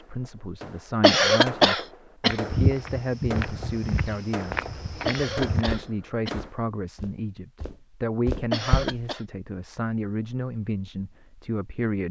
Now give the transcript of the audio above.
principles of the science of writing, as it appears to have been pursued in Chaldea, and as we can actually trace its progress in Egypt, that we can hardly hesitate to assign the original invention to a period